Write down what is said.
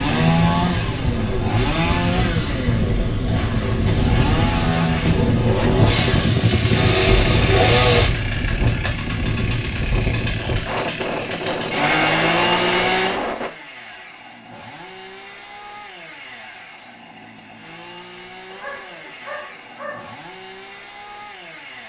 (no speech)